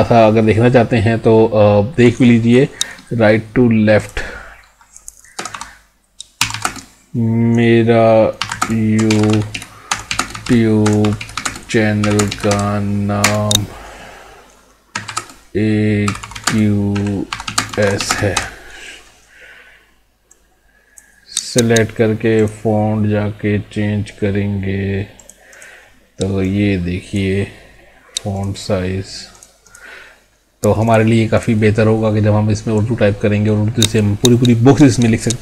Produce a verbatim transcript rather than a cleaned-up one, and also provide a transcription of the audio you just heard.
सा अगर देखना चाहते हैं तो देख भी लीजिए। राइट टू लेफ्ट मेरा यूट्यूब चैनल का नाम ए क्यू एस है। सेलेक्ट करके फ़ॉन्ट जाके चेंज करेंगे तो ये देखिए फ़ॉन्ट साइज़, तो हमारे लिए काफ़ी बेहतर होगा कि जब हम इसमें उर्दू टाइप करेंगे और उर्दू से हम पूरी पूरी बुक्स इसमें लिख सकते हैं।